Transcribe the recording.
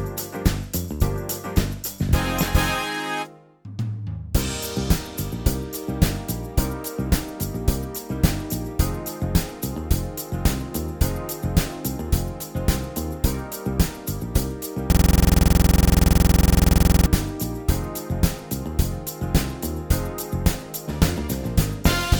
(no speech)